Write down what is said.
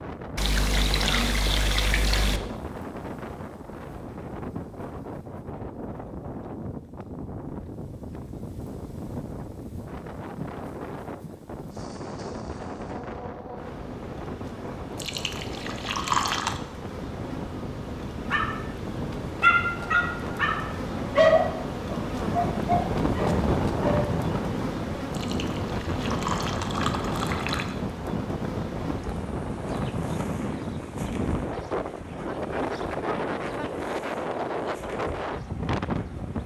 (no speech)